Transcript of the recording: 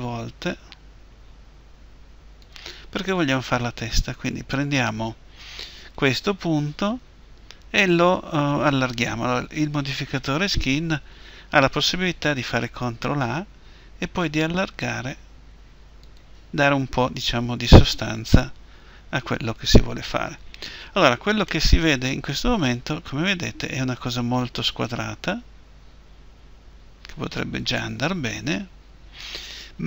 volte, perché vogliamo fare la testa. Quindi prendiamo questo punto e lo allarghiamo. Allora, il modificatore skin ha la possibilità di fare CTRL A e poi di allargare, dare un po', diciamo, di sostanza a quello che si vuole fare. Allora, quello che si vede in questo momento, come vedete, è una cosa molto squadrata, che potrebbe già andare bene,